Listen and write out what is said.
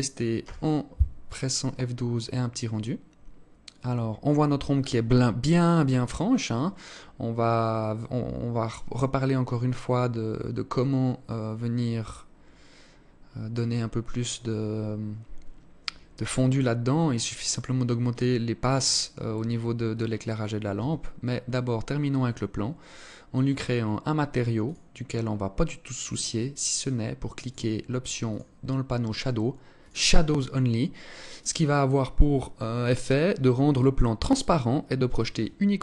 tester en pressant F12 et un petit rendu. Alors, on voit notre ombre qui est bien franche. Hein. On va reparler encore une fois de comment venir donner un peu plus de fondu là-dedans. Il suffit simplement d'augmenter les passes au niveau de l'éclairage et de la lampe. Mais d'abord, terminons avec le plan en lui créant un matériau duquel on ne va pas du tout se soucier, si ce n'est pour cliquer l'option dans le panneau Shadow, Shadows Only, ce qui va avoir pour effet de rendre le plan transparent et de projeter uniquement